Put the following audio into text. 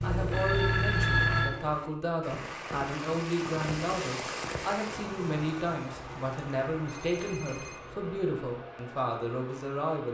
I have already mentioned the Thakur Dada having only granddaughters. I have seen her many times, but had never mistaken her for beautiful. Father of his arrival.